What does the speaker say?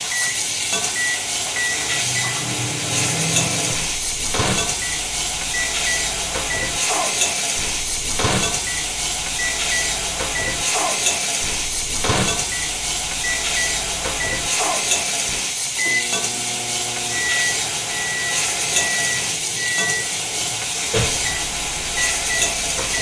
(no speech)